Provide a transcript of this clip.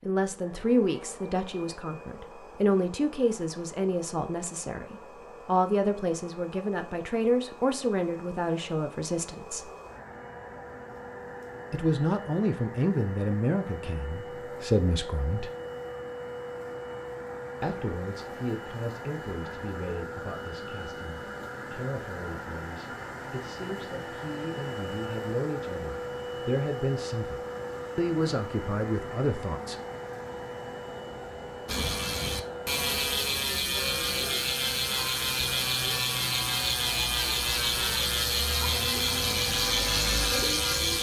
In less than 3 weeks, the duchy was conquered. In only 2 cases was any assault necessary. All the other places were given up by traitors or surrendered without a show of resistance. It was not only from England that America came, said Miss Grant. Afterwards, he had caused inquiries to be made about this casting, terrifying things. It seems that he and we had known each other. There had been something. He was occupied with other thoughts.